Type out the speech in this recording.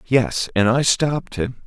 Yes, and I stopped him.